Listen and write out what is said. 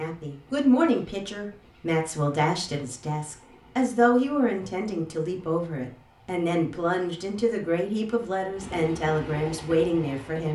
Kathy. Good morning, pitcher. Maxwell dashed at his desk, as though he were intending to leap over it, and then plunged into the great heap of letters and telegrams waiting there for him.